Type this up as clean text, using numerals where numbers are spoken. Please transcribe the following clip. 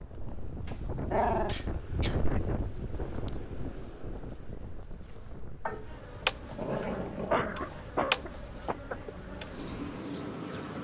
(no speech)